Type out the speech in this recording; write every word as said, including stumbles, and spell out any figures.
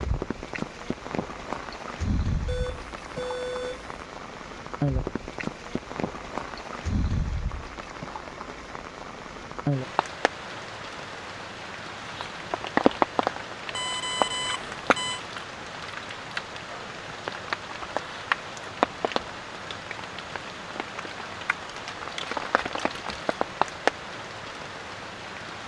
Halo. Halo.